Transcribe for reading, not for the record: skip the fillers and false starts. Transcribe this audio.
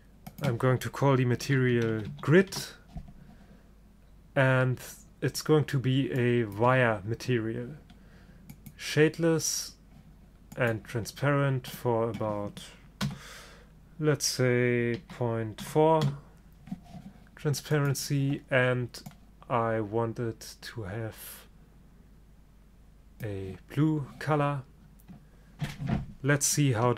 I'm going to call the material grid, and it's going to be a wire material. Shadeless and transparent for about, let's say, 0.4 transparency, and I want it to have a blue color. Let's see how